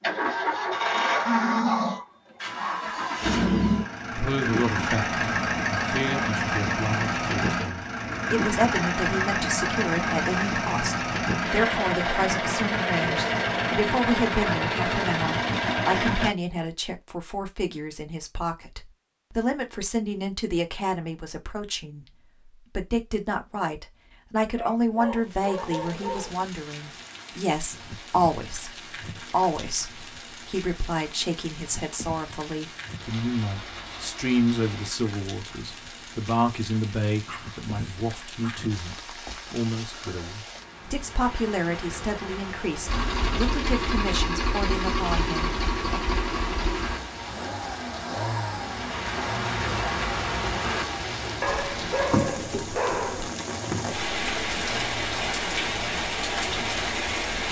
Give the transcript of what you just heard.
Luego está. Sigue con sus planes de defensa. It was evident that he meant to secure it at any cost. Therefore the present soon arranged, and before we had been there half an hour my companion had a check for 4 figures in his pocket. The limit for sending into the Academy was approaching. But Dick did not write, and I could only wonder vaguely where he was wandering. "Yes, always, always," he replied, shaking his head sorrowfully. The moonlight streams over the silver waters. The bark is in the bay that might waft me to him, almost with a wish. Dick's popularity steadily increased. Lucrative commissions poured in upon him.